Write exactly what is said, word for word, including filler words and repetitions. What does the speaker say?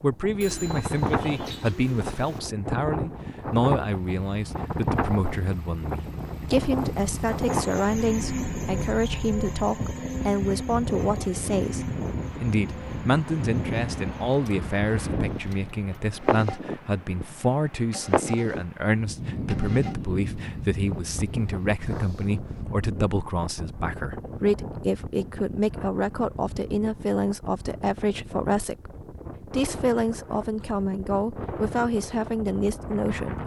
Where previously my sympathy had been with Phelps entirely, now I realised that the promoter had won me. Give him the aesthetic surroundings, encourage him to talk, and respond to what he says. Indeed, Manton's interest in all the affairs of picture making at this plant had been far too sincere and earnest to permit the belief that he was seeking to wreck the company or to double-cross his backer. Read if it could make a record of the inner feelings of the average thoracic. These feelings often come and go without his having the least notion